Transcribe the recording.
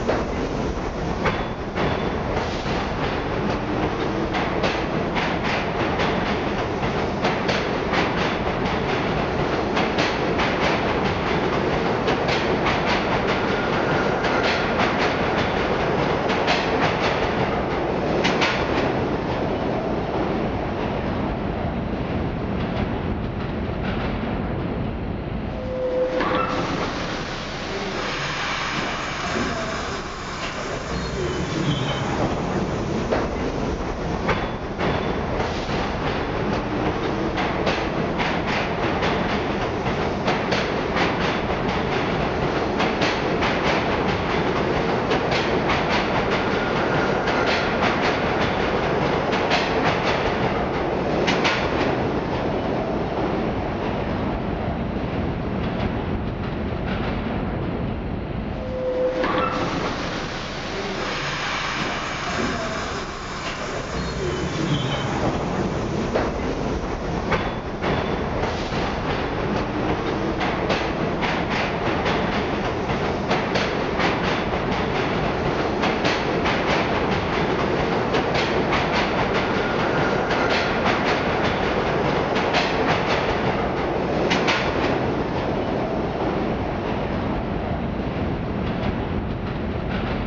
(no speech)